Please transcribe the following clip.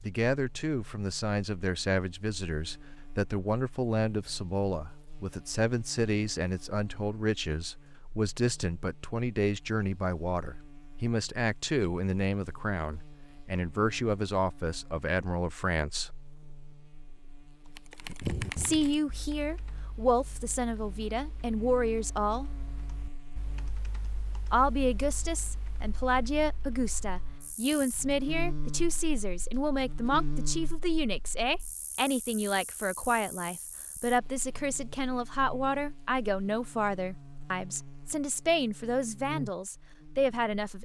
They gather too from the signs of their savage visitors that the wonderful land of Cibola, with its 7 cities and its untold riches, was distant but 20 days' journey by water. He must act too in the name of the crown, and in virtue of his office of Admiral of France. See you here, Wulf the son of Ovida, and warriors all? I'll be Augustus, and Pelagia Augusta. You and Smid here, the 2 Caesars, and we'll make the monk the chief of the eunuchs, eh? Anything you like for a quiet life, but up this accursed kennel of hot water, I go no farther. Send to Spain for those Vandals. They have had enough of